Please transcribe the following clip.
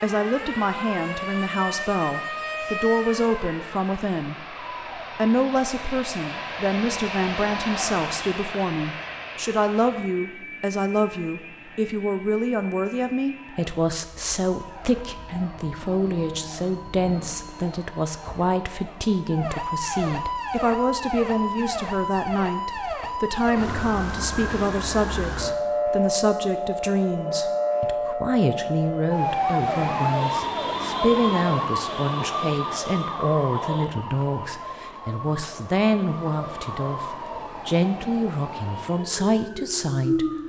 As I lifted my hand to ring the house bell, the door was opened from within, and no less a person than Mr. Van Brandt himself stood before me. Should I love you as I love you, if you were really unworthy of me? It was so thick and the foliage so dense that it was quite fatiguing to proceed. If I was to be of any use to her that night, the time had come to speak of other subjects than the subject of dreams. It quietly rolled over once, spilling out the sponge cakes and all the little dogs, and was then wafted off, gently rocking from side to side